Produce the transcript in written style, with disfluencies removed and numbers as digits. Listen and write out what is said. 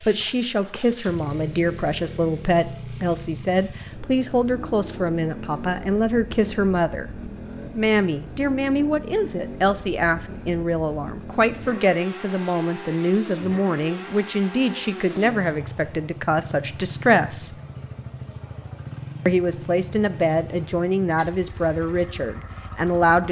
But she shall kiss her mamma, dear precious little pet," Elsie said. "Please hold her close for a minute, Papa, and let her kiss her mother." "Mammy, dear Mammy, what is it?" Elsie asked in real alarm, quite forgetting for the moment the news of the morning, which indeed she could never have expected to cause such distress. He was placed in a bed adjoining that of his brother Richard, and allowed